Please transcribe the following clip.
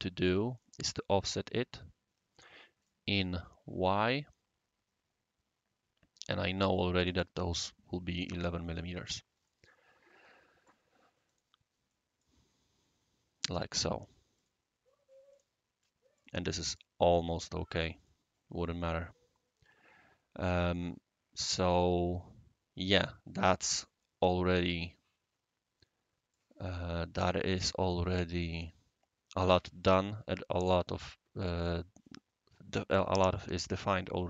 to do is to offset it in Y. And I know already that those will be 11 millimeters. Like so. And this is almost okay. Wouldn't matter. So yeah, that's already that is already a lot done, and a lot of is defined already.